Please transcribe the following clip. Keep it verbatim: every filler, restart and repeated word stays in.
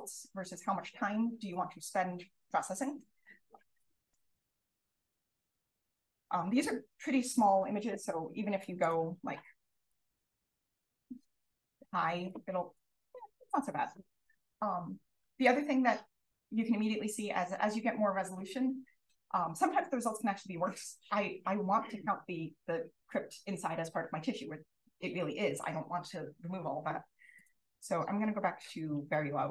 versus how much time do you want to spend processing. Um, these are pretty small images, so even if you go like high, it'll, it's not so bad. Um, the other thing that you can immediately see as, as you get more resolution, um, sometimes the results can actually be worse. I, I want to count the, the crypt inside as part of my tissue, where it really is. I don't want to remove all of that. So I'm going to go back to very low.